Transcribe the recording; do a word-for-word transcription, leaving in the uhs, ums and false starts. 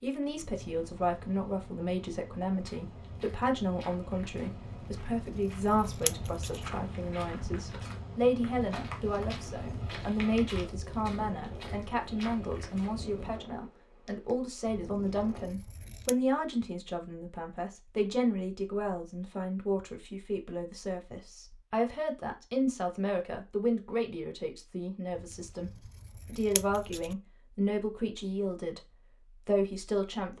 Even these petty ills of life could not ruffle the Major's equanimity, but Paganel, on the contrary, was perfectly exasperated by such trifling annoyances. Lady Helena, who I loved so, and the Major with his calm manner, and Captain Mangles and Monsieur Paganel, and all the sailors on the Duncan. When the Argentines travel in the Pampas, they generally dig wells and find water a few feet below the surface. I have heard that, in South America, the wind greatly irritates the nervous system. A deal of arguing, the noble creature yielded, though he still champed